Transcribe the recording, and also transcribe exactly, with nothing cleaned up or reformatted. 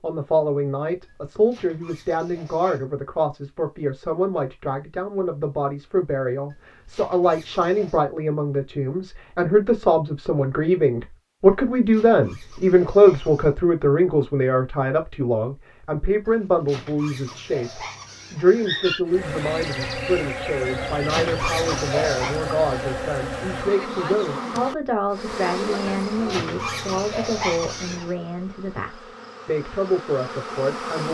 On the following night, a soldier who was standing guard over the crosses for fear someone might drag down one of the bodies for burial, saw a light shining brightly among the tombs, and heard the sobs of someone grieving. What could we do then? Even clothes will cut through at the wrinkles when they are tied up too long, and paper in bundles will lose its shape. Dreams that delude the mind of its splitting shades by neither powers of air nor gods are sent, each makes his own. All the dolls with Raggedy Ann in the lead crawled to the hole and ran to the bath. Make trouble for us, of course, and